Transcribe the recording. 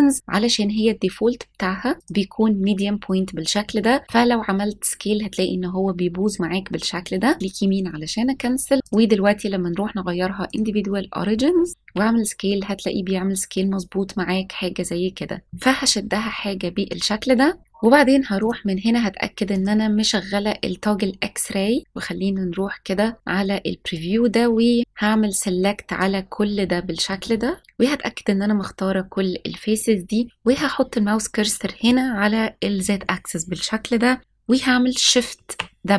علشان هي الديفولت بتاعها بيكون ميديم بوينت بالشكل ده، فلو عملت سكيل هتلاقي ان هو بيبوظ معاك بالشكل ده. كليك يمين علشان اكنسل، ودلوقتي لما نروح نغيرها individual origins واعمل سكيل هتلاقيه بيعمل سكيل مظبوط معاك حاجه زي كده. فهشدها حاجه بالشكل ده، وبعدين هروح من هنا هتأكد ان انا مشغلة التوجل اكس راي، وخلينا نروح كده على البريفيو ده وهعمل سيلكت على كل ده بالشكل ده، وهتأكد ان انا مختارة كل الفيسز دي، وهحط الماوس كيرسر هنا على الزد اكسس بالشكل ده، وهعمل شيفت